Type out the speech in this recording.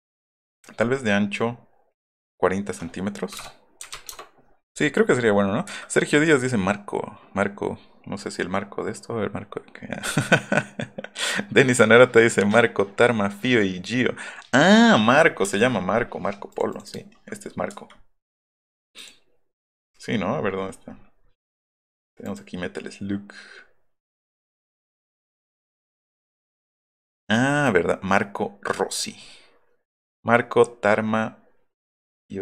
Tal vez de ancho 40 centímetros. Sí, creo que sería bueno, ¿no? Sergio Díaz dice marco. No sé si el marco de esto o el marco de qué. Denis Anarata dice Marco, Tarma, Fío y Gio. Ah, Marco, se llama Marco Polo, sí. Este es Marco. Sí, ¿no? A ver, ¿dónde está? Tenemos aquí Metal Slug. Ah, ¿verdad? Marco Rossi. Marco, Tarma